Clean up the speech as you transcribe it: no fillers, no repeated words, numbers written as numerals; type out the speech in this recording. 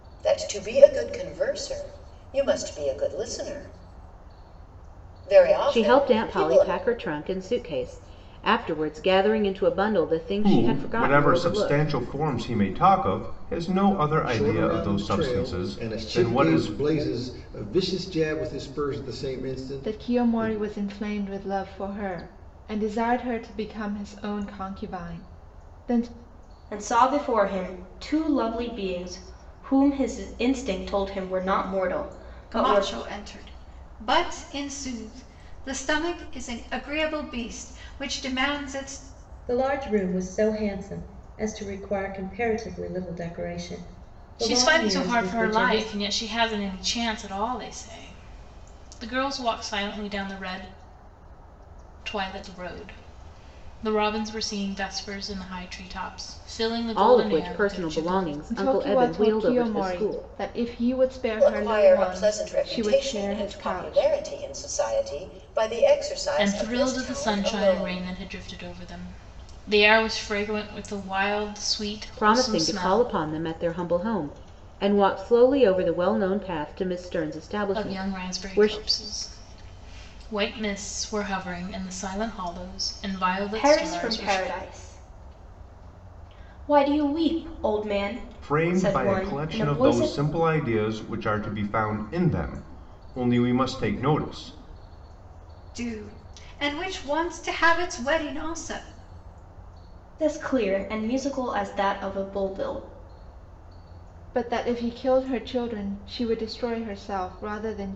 that to be a good converser, you must be a good listener. Very often, she helped Aunt Polly pack her trunk and suitcase, afterwards gathering into a bundle the things she had forgotten. Whatever substantial forms he may talk of, has no other idea of those substances than what is blazes a vicious jab with his spurs at the same instant. That Kiyomori was inflamed with love for her, and desired her to become his own concubine. And saw before him 2 lovely beings, whom his instinct told him were not mortal. Camacho entered. But, in sooth, the stomach is an agreeable beast, which demands its... The large room was so handsome as to require comparatively little decoration. She's fighting so hard for her life, and yet she hasn't any chance at all, they say. The girls walked silently down the red, twilit road. The robins were singing vespers in the high treetops, filling the golden air. All of which personal belongings Uncle Eben wheeled over to the school. That if he would spare her little ones, she would share his popularity in society by the exercise and thrilled at the sunshine and rain that had drifted over them. The air was fragrant with the wild, sweet, promising to call upon them at their humble home, and walked slowly over the well-known path to Miss Stern's establishment of young raspberry corpses. White mists were hovering in the silent hollows, and violet stars from paradise. Why do you weep, old man? Framed by a collection of those simple ideas which are to be found in them, only we must take notice. Do, and which wants to have its wedding also. As clear and musical as that of a bulbul. But that if he killed her children, she would destroy herself rather than